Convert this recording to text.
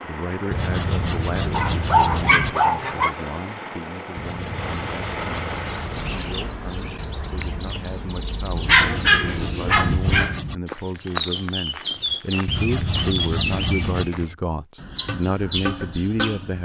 The writer adds of the latter the evil one they did not have much power by the noise and the pulses of men, and in truth they were not regarded as gods, not have made the beauty of the